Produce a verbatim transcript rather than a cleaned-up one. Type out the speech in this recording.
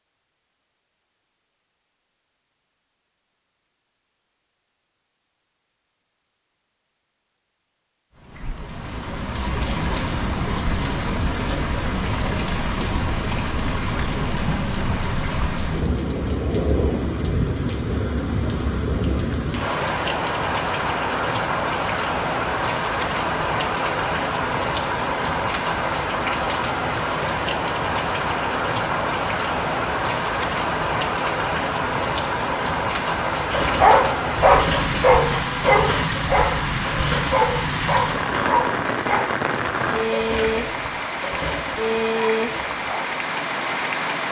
(no speech)